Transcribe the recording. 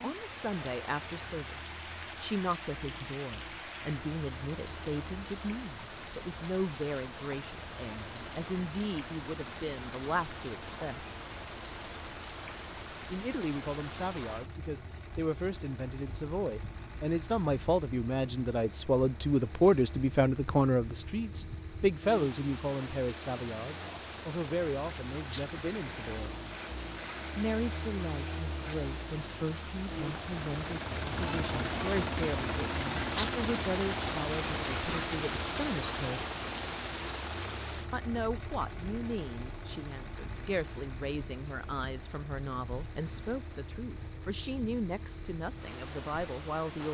On a Sunday after service, she knocked at his door, and being admitted, bade him good news, but with no very gracious air, as indeed he would have been the last to expect. In Italy, we call them Savoyards because they were first invented in Savoy, and it's not my fault if you imagined that I'd swallowed 2 of the porters to be found at the corner of the streets. Big fellows when you call them Paris Savoyards, although very often they've never been in Savoy. Mary's delight was great when first he went to Venus propositions very fairly written, after which others followed with rapidity that astonished her. "I know what you mean," she answered, scarcely raising her eyes from her novel, and spoke the truth, for she knew next to nothing of the Bible, while the